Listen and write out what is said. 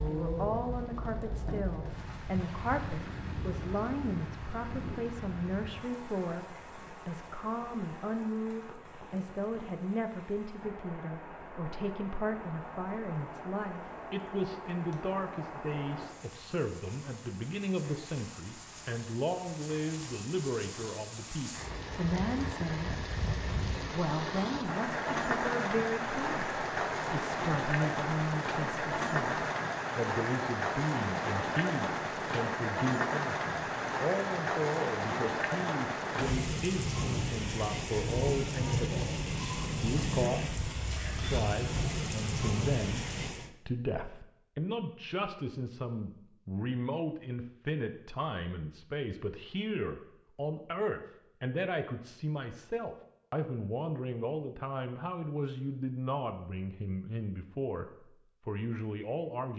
They were all on the carpet still, and the carpet was lying in its proper place on the nursery floor, as calm and unmoved as though it had never been to the theatre, or taken part in a fire in its life. It was in the darkest days of serfdom at the beginning of the century, and long live the liberator of the people. The man said, "Well, then, it must be preserved very clean." He stirred lazily in his desk and said, "But there is a being, and he can forgive everything, all and for all, because he gave his innocent blood for all tainted ones. He was caught, tried, and condemned to death. And not justice in some remote infinite time and space, but here on earth, and that I could see myself. I've been wondering all the time how it was you did not bring him in before, for usually all arguments